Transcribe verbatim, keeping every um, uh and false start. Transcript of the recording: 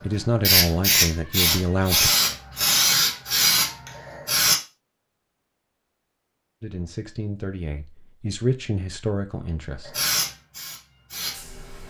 It is not at all likely that you will be allowed to in sixteen thirty-eight is rich in historical interest.